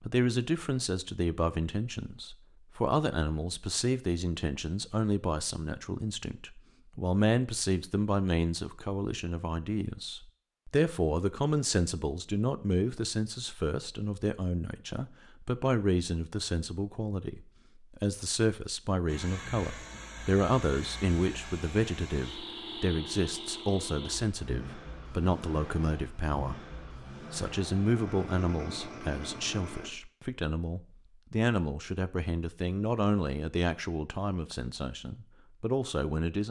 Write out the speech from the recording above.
But there is a difference as to the above intentions, for other animals perceive these intentions only by some natural instinct, while man perceives them by means of coalition of ideas. Therefore, the common sensibles do not move the senses first and of their own nature, but by reason of the sensible quality, as the surface by reason of colour. There are others in which, with the vegetative, there exists also the sensitive, but not the locomotive power, such as in movable animals as shellfish. Perfect animal, the animal should apprehend a thing not only at the actual time of sensation, but also when it is